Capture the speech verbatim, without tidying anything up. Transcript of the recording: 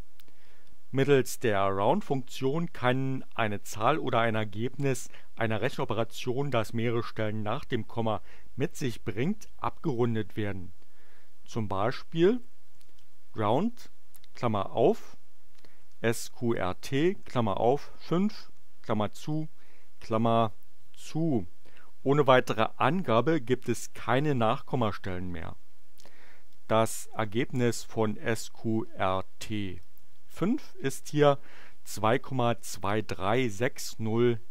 Mittels der Round-Funktion kann eine Zahl oder ein Ergebnis einer Rechenoperation, das mehrere Stellen nach dem Komma mit sich bringt, abgerundet werden. Zum Beispiel Round, Klammer auf, S Q R T, Klammer auf, fünf, Klammer zu, Klammer zu. Ohne weitere Angabe gibt es keine Nachkommastellen mehr. Das Ergebnis von S Q R T fünf ist hier zwei Komma zwei drei sechs null